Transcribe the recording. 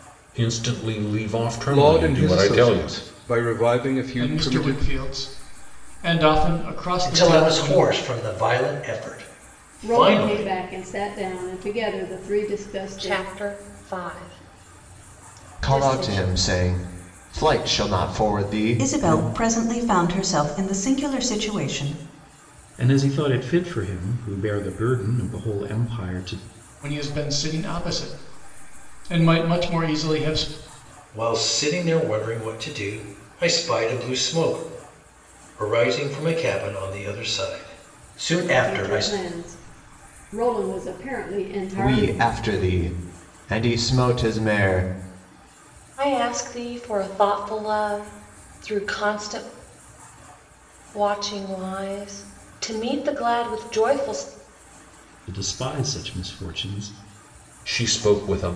instantly leave off trembling and do what I tell you. By reviving a few Mr. Whitfield's, and often across the until I was hoarse from the violent effort. Roy came back and sat down, and together the three discussed Chapter 5. Called out to him, saying, "Flight shall not forward thee." Isabel presently found herself in the singular situation. And as he thought it fit for him, who bare the burden of the whole empire to... when he has been sitting opposite, and might much more easily have... While sitting there wondering what to do, I spied a blue smoke arising from a cabin on the other side. Soon after Roland was apparently entirely... We after thee, and he smote his mare. I ask thee for a thoughtful love, through constant watching wise, to meet the glad with joyful... To despise such misfortunes. She spoke with a